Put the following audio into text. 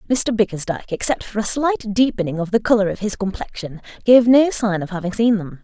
Mr. Bickersdyke, except for a slight deepening of the colour of his complexion, gave no sign of having seen them.